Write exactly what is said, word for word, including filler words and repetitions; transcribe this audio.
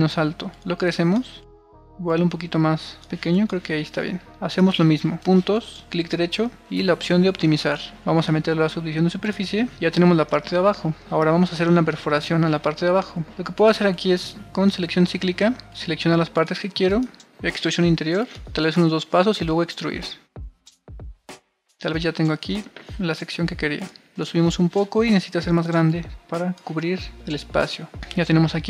menos alto. Lo crecemos. Igual un poquito más pequeño, creo que ahí está bien. Hacemos lo mismo, puntos, clic derecho y la opción de optimizar. Vamos a meter la subdivisión de superficie. Ya tenemos la parte de abajo. Ahora vamos a hacer una perforación a la parte de abajo. Lo que puedo hacer aquí es con selección cíclica, seleccionar las partes que quiero, extrusión interior, tal vez unos dos pasos y luego extruir. Tal vez ya tengo aquí la sección que quería. Lo subimos un poco y necesita ser más grande para cubrir el espacio. Ya tenemos aquí